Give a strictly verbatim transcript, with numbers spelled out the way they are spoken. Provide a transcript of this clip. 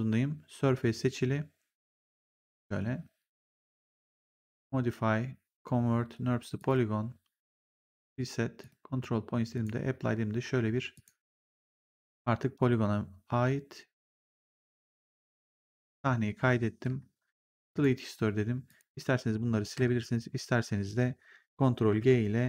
modundayım. Surface seçili. Şöyle. Modify, Convert, NURBS to Polygon, Reset, Control Point dediğimde, Apply dediğimde şöyle bir artık poligona ait sahneyi kaydettim. Delete History dedim. İsterseniz bunları silebilirsiniz. İsterseniz de Ctrl G ile